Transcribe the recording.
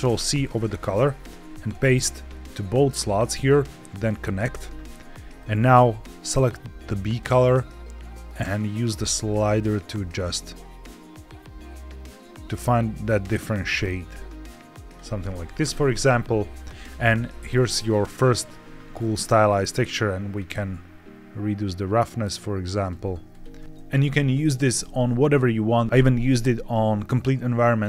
Control-C over the color and paste to both slots here, then connect. And now select the B color and use the slider to adjust to find that different shade. Something like this, for example. And here's your first cool stylized texture, and we can reduce the roughness, for example. And you can use this on whatever you want. I even used it on complete environment.